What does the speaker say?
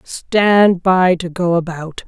stand by to go about.